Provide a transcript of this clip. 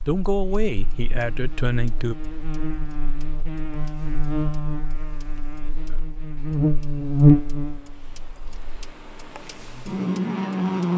Don't go away, he added, turning to